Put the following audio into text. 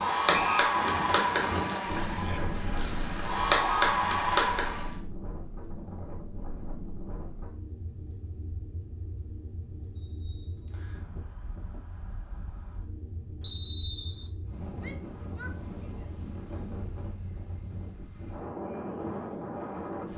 (no speech)